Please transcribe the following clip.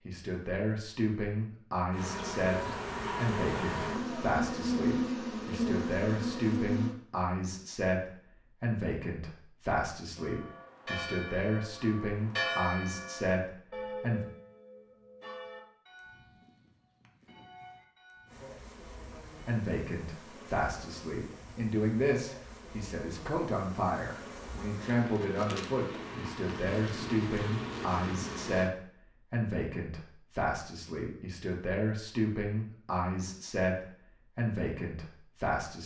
He stood there, stooping, eyes set, and vacant, fast asleep. He stood there, stooping, eyes set, and vacant, fast asleep. He stood there, stooping, eyes set, and... vacant, fast asleep. In doing this, he set his coat on fire. When he trampled it underfoot, he stood there, stooping, eyes set, and vacant, fast asleep. He stood there, stooping, eyes set, and vacant, fast asleep.